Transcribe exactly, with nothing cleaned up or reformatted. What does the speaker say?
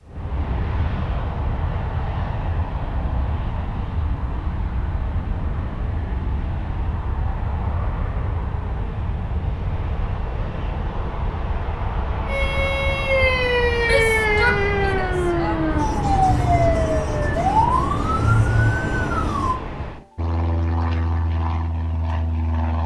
(no speech)